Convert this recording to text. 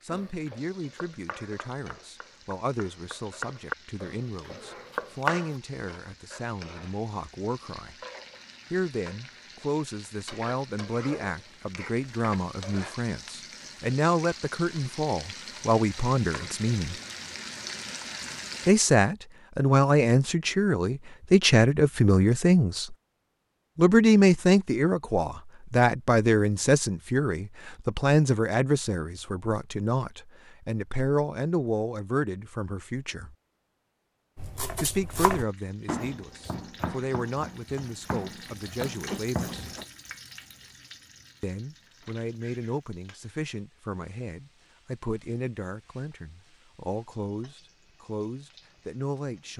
Some paid yearly tribute to their tyrants, while others were still subject to their inroads, flying in terror at the sound of the Mohawk war cry. Here, then, closes this wild and bloody act of the great drama of New France, and now let the curtain fall while we ponder its meaning. They sat, and while I answered cheerily, they chatted of familiar things. Liberty may thank the Iroquois that, by their incessant fury, the plans of her adversaries were brought to naught, and a peril and a woe averted from her future. To speak further of them is needless, for they were not within the scope of the Jesuit labors. Then, when I had made an opening sufficient for my head, I put in a dark lantern, all closed, that no light shone.